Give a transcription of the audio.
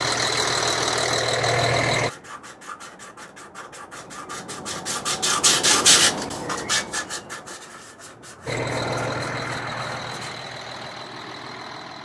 (no speech)